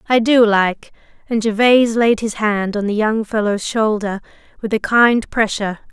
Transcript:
I do like," and Gervase laid his hand on the young fellow's shoulder with a kind pressure